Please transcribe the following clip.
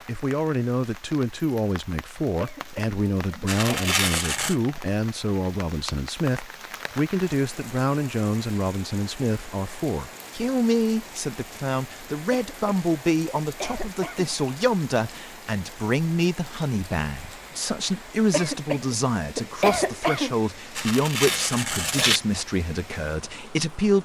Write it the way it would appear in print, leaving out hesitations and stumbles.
If we already know that 2 and 2 always make 4, and we know that Brown and Jones are 2, and so are Robinson and Smith, we can deduce that Brown and Jones and Robinson and Smith are 4. "Kill me," said the clown, "the red bumblebee on the top of the thistle yonder, and bring me the honey bag." Such an irresistible desire to cross the threshold beyond which some prodigious mystery had occurred, it appealed